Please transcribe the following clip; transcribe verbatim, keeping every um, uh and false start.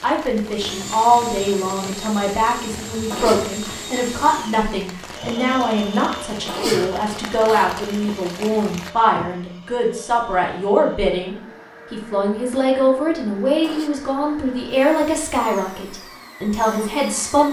I've been fishing all day long until my back is nearly broken and have caught nothing, and now I am not such a fool as to go out and leave a warm fire and a good supper at your bidding." He flung his leg over it, and away he was gone through the air like a skyrocket, until his head spun